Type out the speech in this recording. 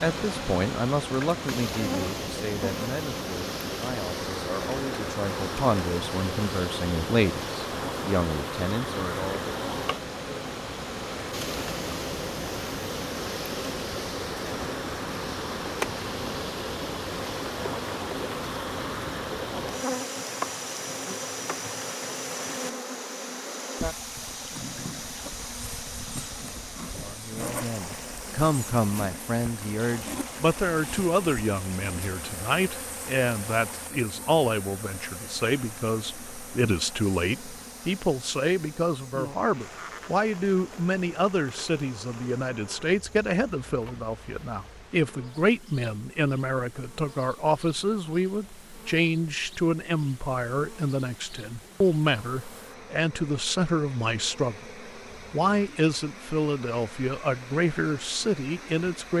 At this point, I must reluctantly deviate to say that metaphors in my office are always a trifle ponderous when conversing with ladies, young lieutenants, or at all. Come, my friend, he urged. But there are 2 other young men here tonight, and that is all I will venture to say because it is too late. People say because of our harbor. Why do many other cities of the United States get ahead of Philadelphia now? If the great men in America took our offices, we would change to an empire in the next 10. Whole matter, and to the center of my struggle. Why isn't Philadelphia a greater city in its great